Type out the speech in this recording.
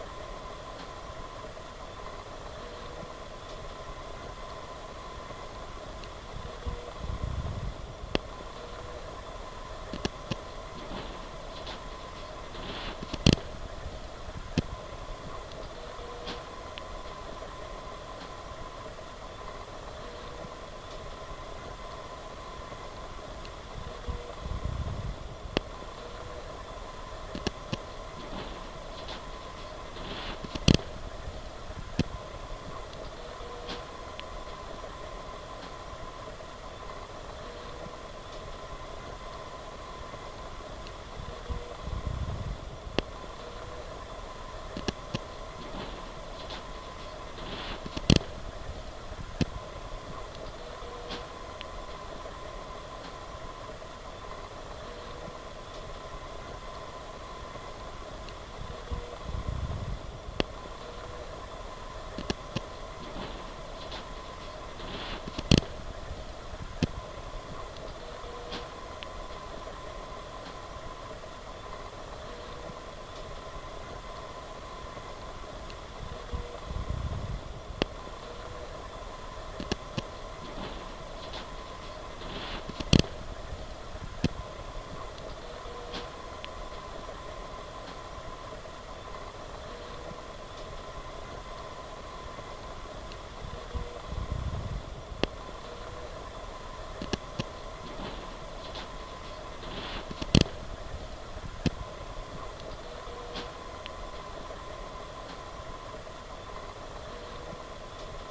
(no speech)